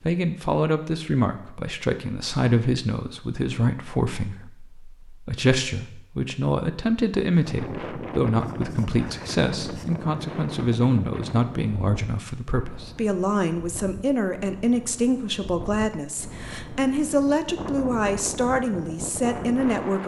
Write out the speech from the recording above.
Fagin followed up this remark by striking the side of his nose with his right forefinger, a gesture which Noah attempted to imitate, though not with complete success, in consequence of his own nose not being large enough for the purpose. Be aligned with some inner and inextinguishable gladness, and his electric blue eyes startlingly set in a network